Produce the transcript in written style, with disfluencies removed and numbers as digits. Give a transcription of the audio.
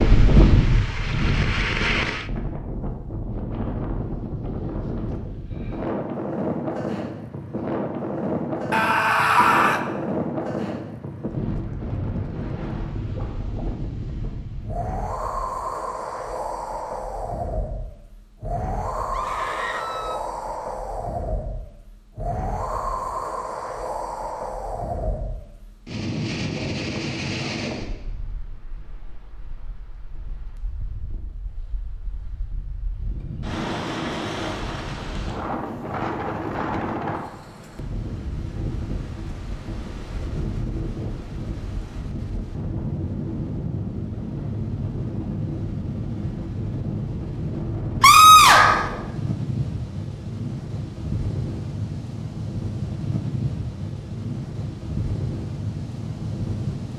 (no speech)